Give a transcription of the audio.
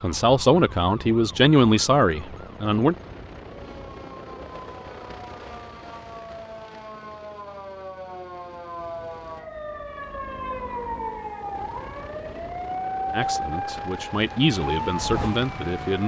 On South's own account, he was genuinely sorry, and weren't accident, which might easily have been circumvented if he had